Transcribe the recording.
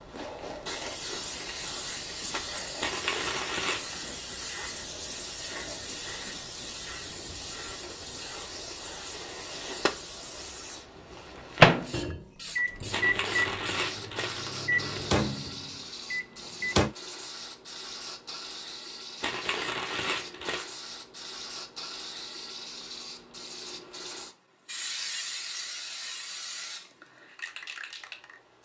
(no speech)